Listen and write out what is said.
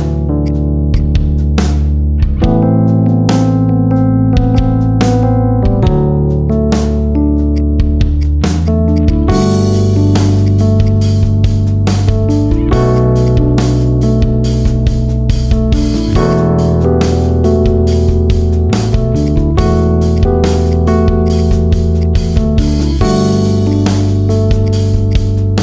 (no speech)